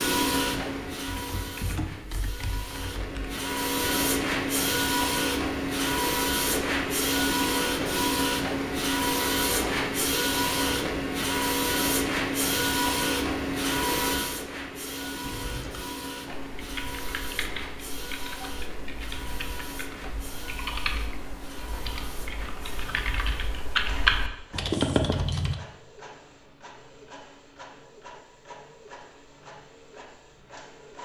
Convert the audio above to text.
(no speech)